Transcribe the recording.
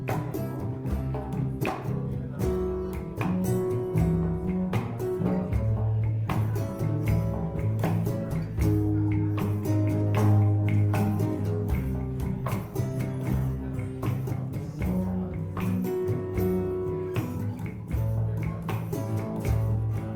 (no speech)